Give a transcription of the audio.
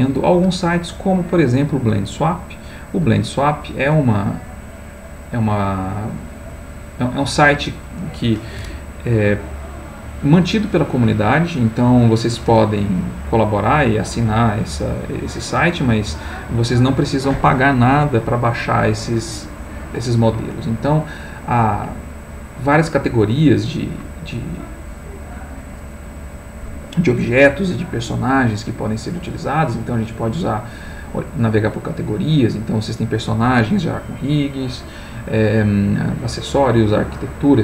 alguns sites como, por exemplo, o BlendSwap. O BlendSwap é um site que é mantido pela comunidade, então vocês podem colaborar e assinar esse site, mas vocês não precisam pagar nada para baixar esses modelos. Então, há várias categorias de objetos e de personagens que podem ser utilizados. Então a gente pode navegar por categorias. Então vocês têm personagens já com rigs, acessórios, arquiteturas,